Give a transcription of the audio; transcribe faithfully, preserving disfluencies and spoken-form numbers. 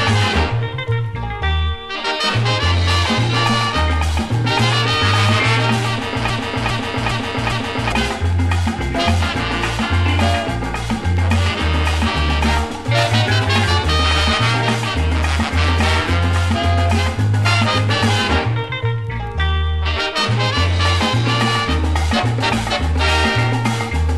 (no speech)